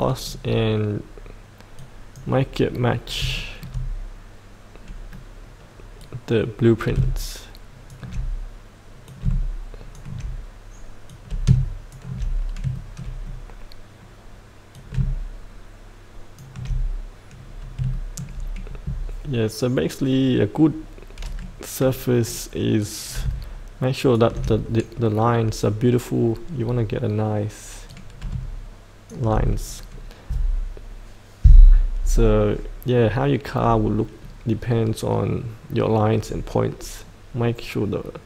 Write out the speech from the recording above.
class and make it match the blueprints. Yeah, so basically a good surface is make sure that the lines are beautiful. You want to get a nice lines. So yeah, how your car will look depends on your lines and points. Make sure